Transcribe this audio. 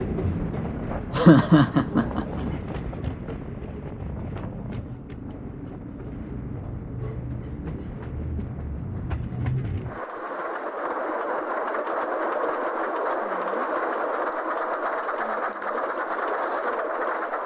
(no speech)